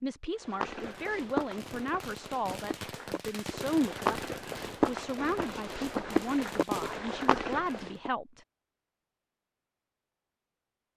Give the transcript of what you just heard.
Miss Peasemarsh was very willing, for now her stall, that had been so neglected, was surrounded by people who wanted to buy, and she was glad to be helped.